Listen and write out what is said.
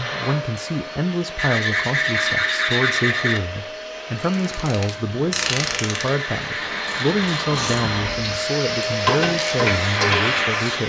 One can see endless piles of costly stuff stored safely away, and from these piles the boys select the required fabric, loading themselves down with them so that they can barely carry on the weights that they carry.